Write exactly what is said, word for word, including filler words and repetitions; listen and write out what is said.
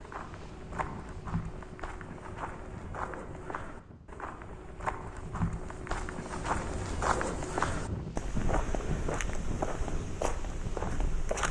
(no speech)